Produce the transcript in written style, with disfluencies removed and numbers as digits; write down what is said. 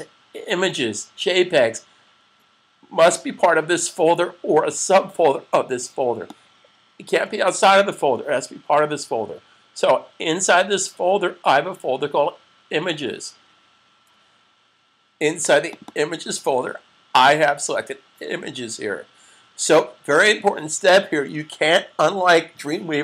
images, JPEGs, must be part of this folder or a subfolder of this folder. It can't be outside of the folder. It has to be part of this folder. So inside this folder, I have a folder called Images. Inside the Images folder, I have selected images here. So very important step here. You can't, unlike Dreamweaver,